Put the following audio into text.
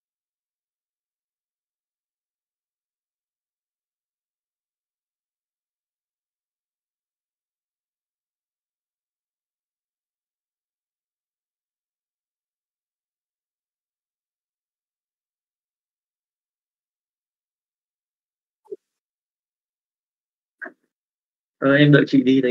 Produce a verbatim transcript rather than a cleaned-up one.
Ờ, em đợi chị đi đấy.